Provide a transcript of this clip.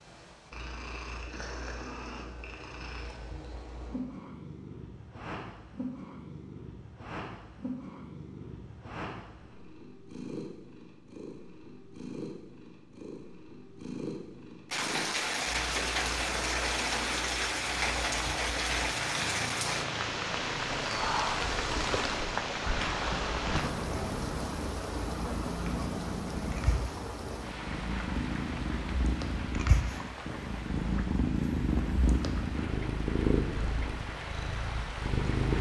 (no speech)